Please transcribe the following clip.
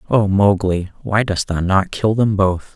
"Oh, Mowgli, why dost thou not kill them both?"